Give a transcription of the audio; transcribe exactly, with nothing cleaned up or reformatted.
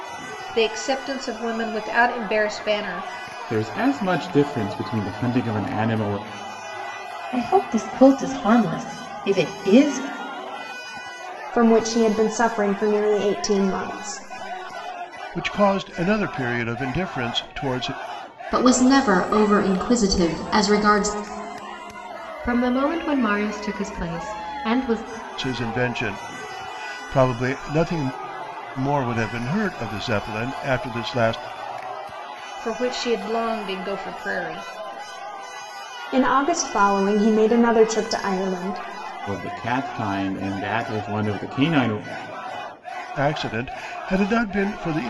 The acceptance of women without embarrassed banner. There's as much difference between the hunting of an animal. I hope this quilt is harmless, if it is. From which he had been suffering for nearly eighteen months. Which caused another period of indifference towards it. But was never over-inquisitive as regards. From the moment when Marius took his place, and was his invention, probably nothing more would have been heard of the Zeppelin after this last, for which she had longed in Gopher Prairie. In August following, he made another trip to Ireland. Of the cat kind, and that was one of the canine accident. Had it not been for the